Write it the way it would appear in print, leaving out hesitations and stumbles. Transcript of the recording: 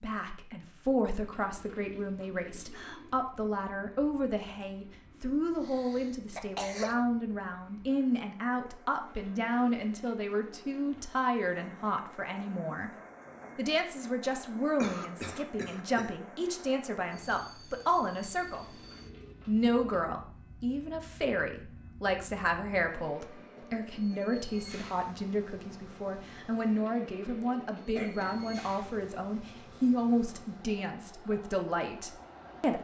Back and forth across the great room they raced, up the ladder, over the hay, through the hole into the stable, round and round, in and out, up and down, until they were too tired and hot for any more. The dances were just whirling and skipping and jumping, each dancer by himself, but all in a circle. No girl, even a fairy, likes to have her hair pulled. Eric had never tasted hot ginger cookies before, and when Nora gave him one, a big round one all for his own, he almost danced with delight. He had